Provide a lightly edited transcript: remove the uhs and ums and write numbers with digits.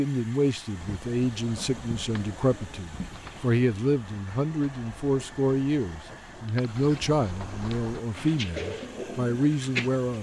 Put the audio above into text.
and wasted with age and sickness and decrepitude, for he had lived 180 years, and had no child, male or female, by reason whereof